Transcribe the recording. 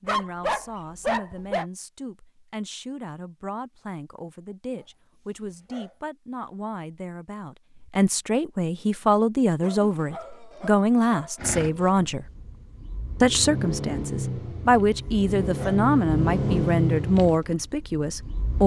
Then Ralph saw some of the men stoop and shoot out a broad plank over the ditch, which was deep but not wide thereabout, and straightway he followed the others over it, going last save Roger. Such circumstances, by which either the phenomenon might be rendered more conspicuous,